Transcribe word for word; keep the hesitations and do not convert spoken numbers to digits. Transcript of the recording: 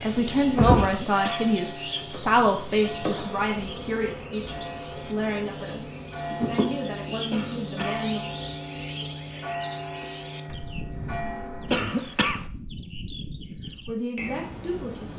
As we turned him over, I saw a hideous, sallow face with writhing, furious features, glaring up at us, and I knew that it was indeed the man in the... were the exact duplicates